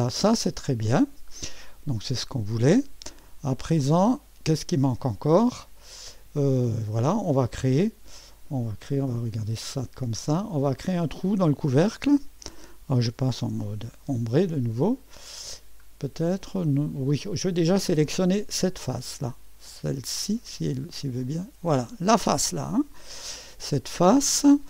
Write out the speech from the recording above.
Ça c'est très bien, donc c'est ce qu'on voulait. À présent, qu'est-ce qui manque encore? Voilà, on va regarder ça comme ça, on va créer un trou dans le couvercle. Alors je passe en mode ombré de nouveau, peut-être, oui, je vais déjà sélectionner cette face là, celle-ci, s'il veut bien, voilà, la face là, hein. Cette face,